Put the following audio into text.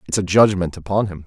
It's a judgment upon him.